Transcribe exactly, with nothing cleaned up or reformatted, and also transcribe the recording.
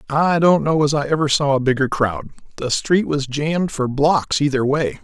I don't know as I ever saw a bigger crowd. The street was jammed for blocks either way.